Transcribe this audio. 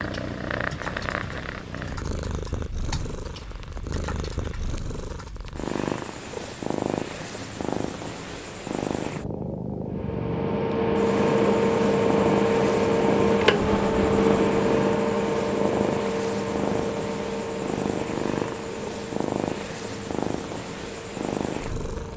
(no speech)